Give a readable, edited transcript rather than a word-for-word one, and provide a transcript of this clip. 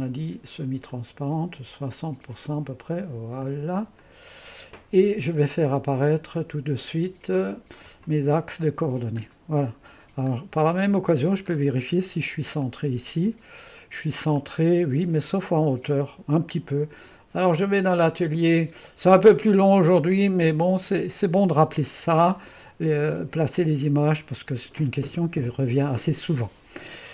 On a dit semi-transparente, 60% à peu près, voilà. Et je vais faire apparaître tout de suite mes axes de coordonnées. Voilà. Alors, par la même occasion, je peux vérifier si je suis centré ici. Je suis centré, oui, mais sauf en hauteur, un petit peu. Alors, je vais dans l'atelier. C'est un peu plus long aujourd'hui, mais bon, c'est bon de rappeler ça, placer les images, parce que c'est une question qui revient assez souvent.